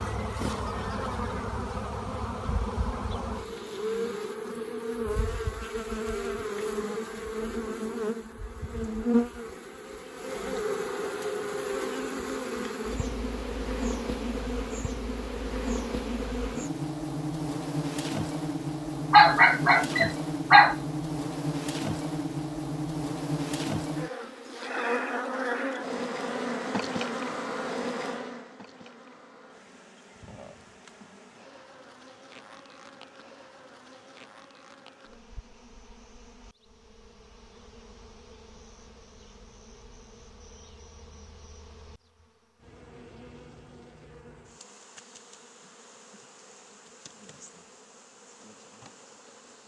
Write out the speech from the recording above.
(no speech)